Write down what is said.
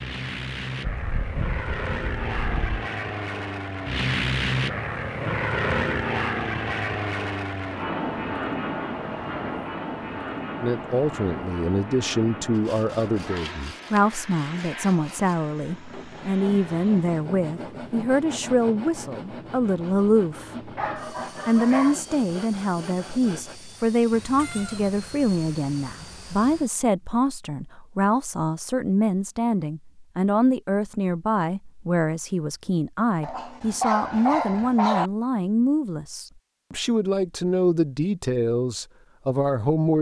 Meant alternately in addition to our other burden. Ralph smiled, but somewhat sourly, and even therewith he heard a shrill whistle, a little aloof. And the men stayed and held their peace, for they were talking together freely again now. By the said postern, Ralph saw certain men standing, and on the earth nearby, whereas he was keen-eyed, he saw more than one man lying moveless. She would like to know the details of our homeward